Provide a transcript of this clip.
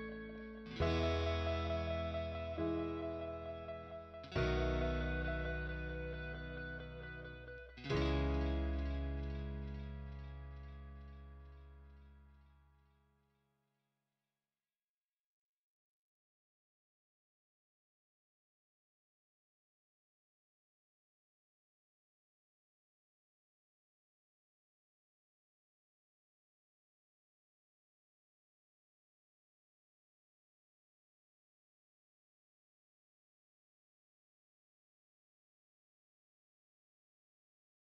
(no speech)